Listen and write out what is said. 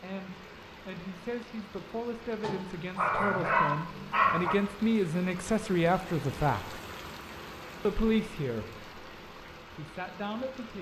And he says he's the fullest evidence against Turtlestone, and against me as an accessory after the fact. The police here. He sat down at the table.